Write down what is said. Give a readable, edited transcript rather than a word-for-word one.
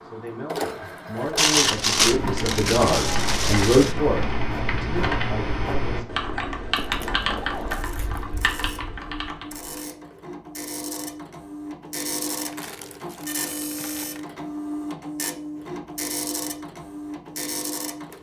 So they melted. Mark and look at the surface of the dog and rode forth.